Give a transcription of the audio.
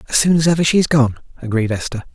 As soon as ever she's gone, agreed Esther.